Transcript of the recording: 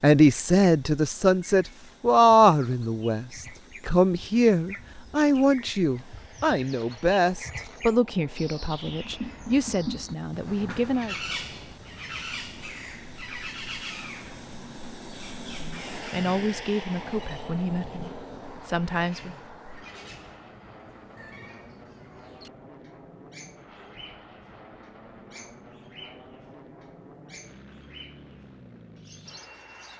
And he said to the sunset far in the west, "Come here, I want you, I know best." But look here, Fyodor Pavlovich, you said just now that we had given our... and always gave him a kopeck when he met him. Sometimes when...